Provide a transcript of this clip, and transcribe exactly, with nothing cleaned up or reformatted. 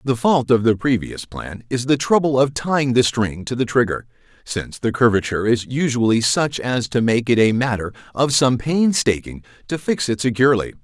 The fault of the previous plan is the trouble of tying the string to the trigger, since the curvature is usually such as to make it a matter of some painstaking to fix it securely.